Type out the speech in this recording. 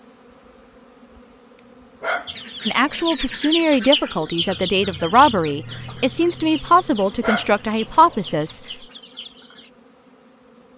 In actual pecuniary difficulties at the date of the robbery, it seems to me possible to construct a hypothesis